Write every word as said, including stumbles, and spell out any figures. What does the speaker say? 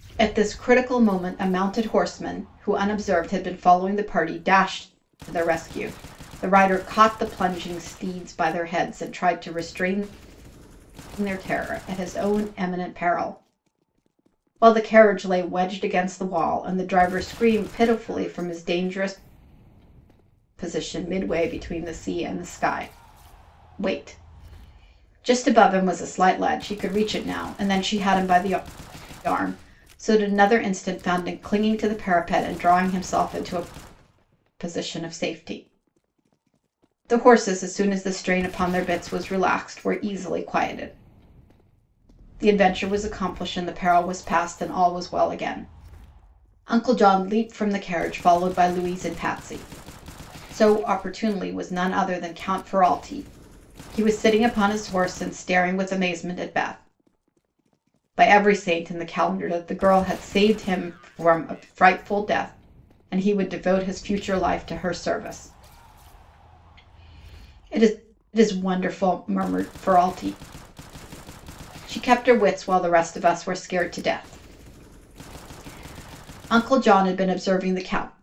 At this critical moment, a mounted horseman, who unobserved had been following the party, dashed to their rescue. The rider caught the plunging steeds by their heads and tried to restrain their terror at his own imminent peril. While the carriage lay wedged against the wall, and the driver screamed pitifully from his dangerous position midway between the sea and the sky. Wait. Just above him was a slight ledge. He could reach it now, and then she had him by the arm, so in another instant found him clinging to the parapet and drawing himself into a position of safety. The horses, as soon as the strain upon their bits was relaxed, were easily quieted. The adventure was accomplished, and the peril was past, and all was well again. Uncle John leaped from the carriage, followed by Louise and Patsy. So opportunely was none other than Count Ferralti. He was sitting upon his horse and staring with amazement at Beth. By every saint in the calendar that the girl had saved him from a frightful death, and he would devote his future life to her service. It is, it is wonderful, murmured Ferralti. She kept her wits while the rest of us were scared to death. Uncle John had been observing the Count.